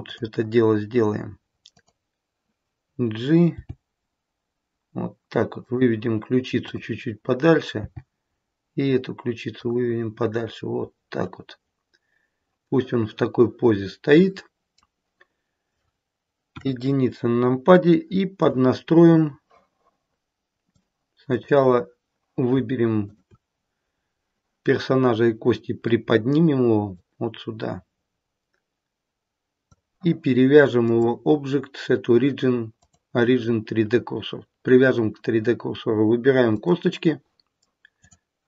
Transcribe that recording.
все это дело сделаем. G. Вот так вот выведем ключицу чуть-чуть подальше. И эту ключицу выведем подальше. Вот так вот. Пусть он в такой позе стоит. Единица на нампаде. И под настроем сначала выберем персонажа и кости, приподнимем его вот сюда. И перевяжем его Object Set Origin 3D Cursor. Привяжем к 3D Cursor. Выбираем косточки.